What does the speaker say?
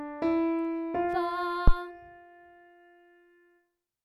(no speech)